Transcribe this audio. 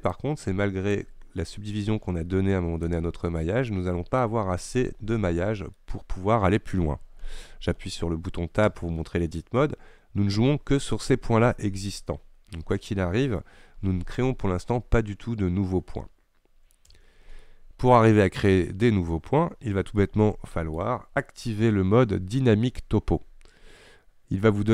Par contre, c'est malgré la subdivision qu'on a donnée à un moment donné à notre maillage, nous n'allons pas avoir assez de maillage pour pouvoir aller plus loin. J'appuie sur le bouton Tab pour vous montrer l'Edit Mode. Nous ne jouons que sur ces points-là existants. Donc quoi qu'il arrive, nous ne créons pour l'instant pas du tout de nouveaux points. Pour arriver à créer des nouveaux points, il va tout bêtement falloir activer le mode Dynamic Topo. Il va vous donner